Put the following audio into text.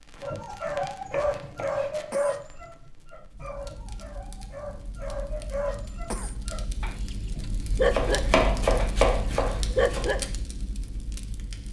(no speech)